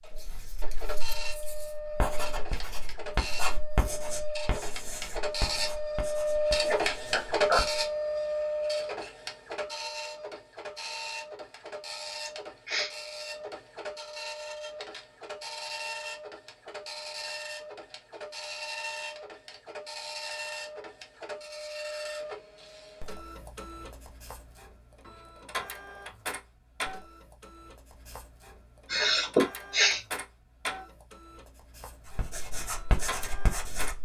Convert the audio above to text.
(no speech)